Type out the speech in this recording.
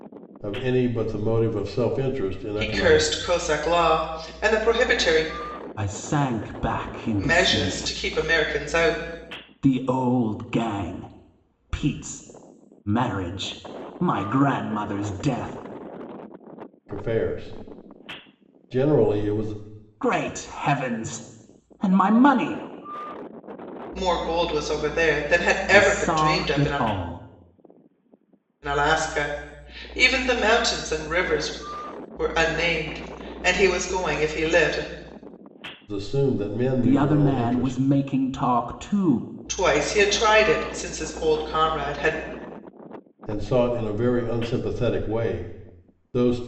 of any but the motive of self-interest in economic. He cursed Cossack law and the prohibitory I sank back into measures to keep Americans out. The old gang, Pete's marriage, my grandmother's death. Affairs. Generally, it was... Great heavens! And my money! More gold was over there than had ever been dreamed of in Alaska. Even the mountains and rivers were unnamed, and he was going if he lived. Assumed that men the other man was making talk too. Twice he had tried it since his old comrade had... And saw it in a very unsympathetic way. Those